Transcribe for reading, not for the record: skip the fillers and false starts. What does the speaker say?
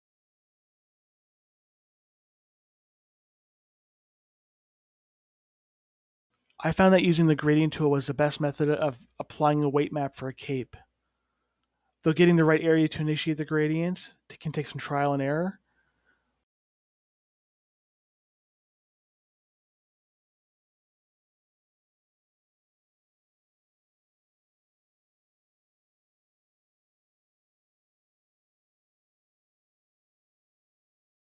I found that using the grading tool was the best method of applying a weight map for a cape. Though getting the right area to initiate the gradient can take some trial and error.